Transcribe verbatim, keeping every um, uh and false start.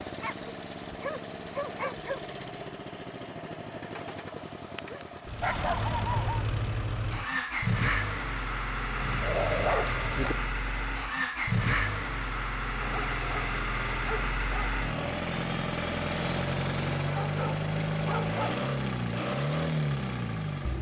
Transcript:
(no speech)